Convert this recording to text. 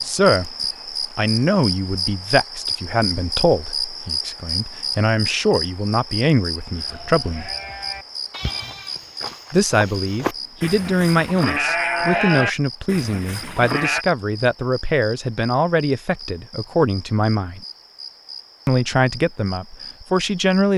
"Sir, I know you would be vexed if you hadn't been told," he exclaimed, "and I am sure you will not be angry with me for troubling you." This, I believe, he did during my illness, with the notion of pleasing me by the discovery that the repairs had been already effected according to my mind. I tried to get them up, for she generally